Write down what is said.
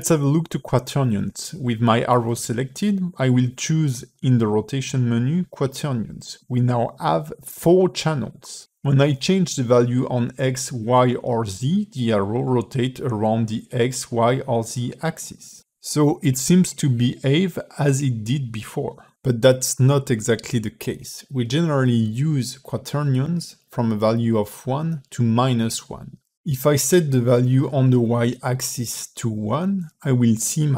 Let's have a look to quaternions. With my arrow selected, I will choose in the rotation menu quaternions. We now have 4 channels. When I change the value on X, Y or Z, the arrow rotates around the X, Y or Z axis. So it seems to behave as it did before. But that's not exactly the case. We generally use quaternions from a value of 1 to -1. If I set the value on the y-axis to 1, I will see